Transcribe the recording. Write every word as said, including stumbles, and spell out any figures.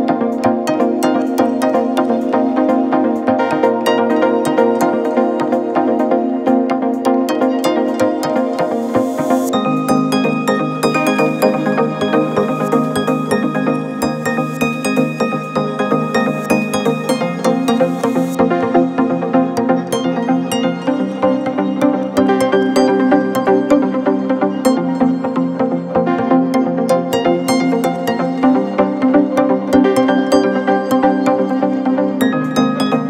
(no speech)